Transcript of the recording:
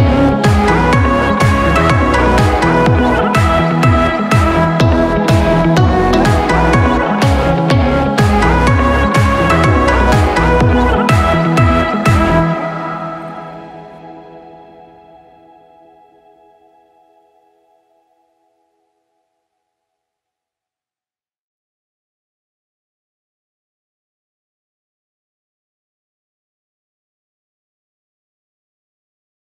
(no speech)